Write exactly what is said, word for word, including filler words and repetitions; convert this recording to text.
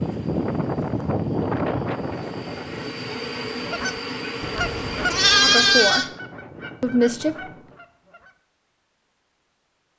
Number four. Of mischief.